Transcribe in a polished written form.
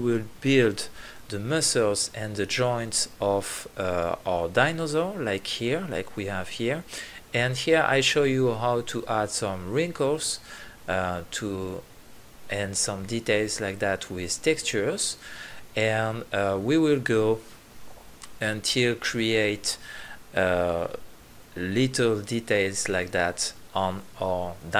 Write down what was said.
We'll build the muscles and the joints of our dinosaur, like here, like we have here. And here I show you how to add some wrinkles and some details like that with textures. And we will go until create little details like that on our dinosaur.